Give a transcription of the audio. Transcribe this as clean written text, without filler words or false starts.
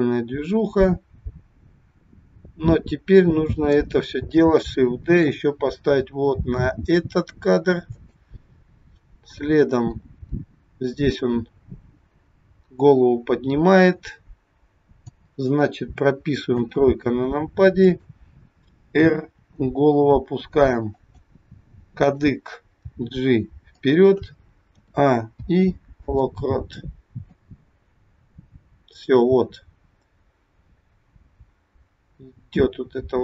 движуха. Но теперь нужно это все дело Shift-D еще поставить вот на этот кадр. Следом здесь он голову поднимает. Значит, прописываем тройка на нампаде. R, голову опускаем. Кадык G вперед. А и локрот. Все, вот. Идет вот это